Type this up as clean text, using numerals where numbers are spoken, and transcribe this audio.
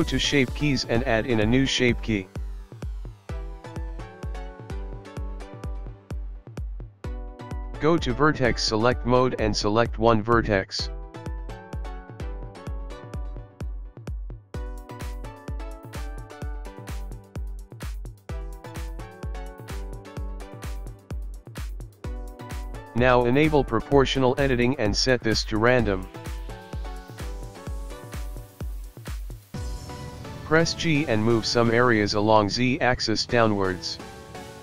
Go to Shape Keys and add in a new shape key. Go to Vertex Select Mode and select one vertex. Now enable proportional editing and set this to random. Press G and move some areas along Z-axis downwards.